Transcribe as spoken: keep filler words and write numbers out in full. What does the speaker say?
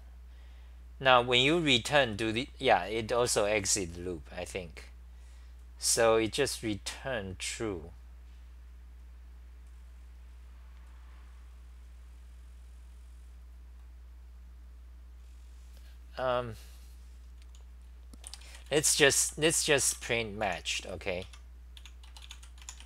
Now when you return to the, yeah, it also exit loop, I think. So it just return true. Um, let's just let's just print matched, okay?